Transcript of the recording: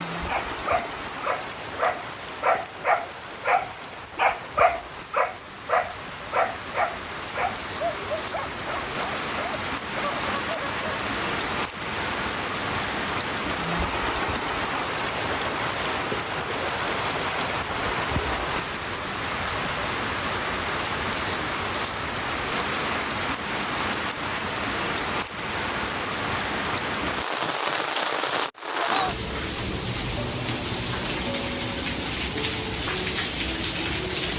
(no speech)